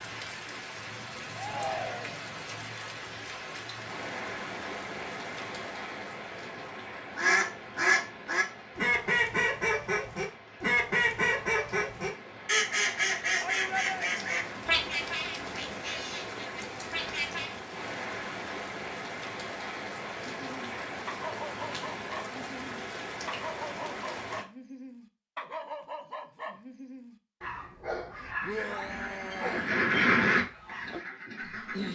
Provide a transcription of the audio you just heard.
(no speech)